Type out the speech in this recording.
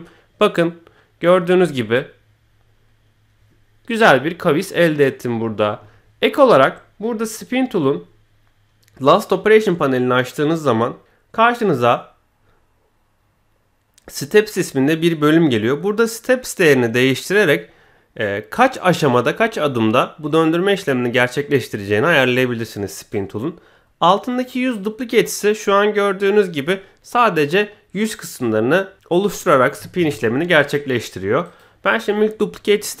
Bakın gördüğünüz gibi güzel bir kavis elde ettim burada. Ek olarak burada Spin Tool'un Last Operation panelini açtığınız zaman karşınıza Steps isminde bir bölüm geliyor. Burada Steps değerini değiştirerek kaç aşamada, kaç adımda bu döndürme işlemini gerçekleştireceğini ayarlayabilirsiniz Spin Tool'un. Altındaki Use Duplicate ise şu an gördüğünüz gibi sadece yüz kısımlarını oluşturarak spin işlemini gerçekleştiriyor. Ben şimdi Duplicate